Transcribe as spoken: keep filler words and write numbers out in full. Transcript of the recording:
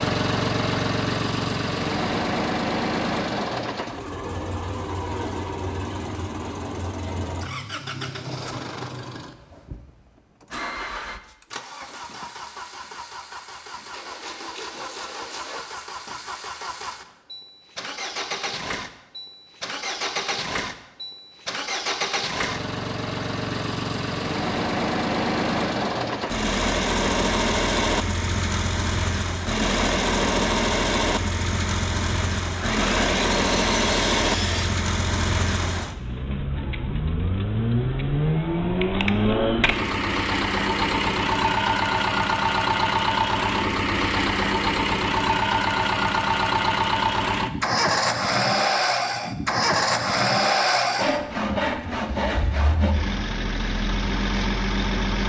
(no speech)